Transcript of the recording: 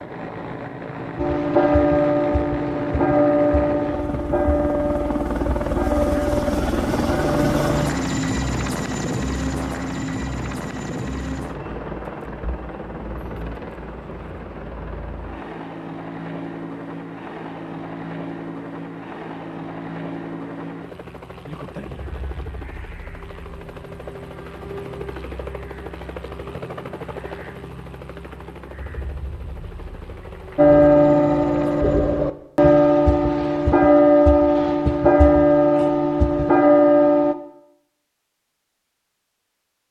(no speech)